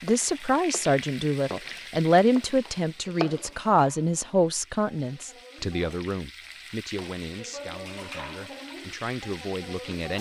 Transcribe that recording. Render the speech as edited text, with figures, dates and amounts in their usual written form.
This surprised Sergeant Doolittle and led him to attempt to read its cause in his host's countenance. To the other room. Mitya went in, scowling with anger and trying to avoid looking at